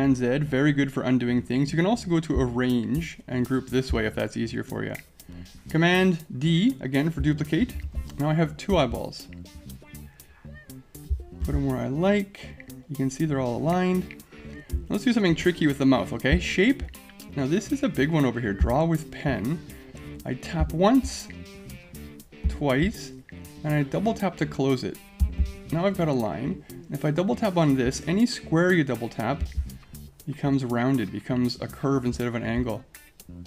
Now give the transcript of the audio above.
and Z, very good for undoing things. You can also go to arrange and group this way if that's easier for you. Command D, again for duplicate. Now I have 2 eyeballs. Put them where I like. You can see they're all aligned. Let's do something tricky with the mouth, okay? Shape. Now this is a big one over here. Draw with pen. I tap once, twice, and I double tap to close it. Now I've got a line. If I double tap on this, any square you double tap becomes rounded, becomes a curve instead of an angle.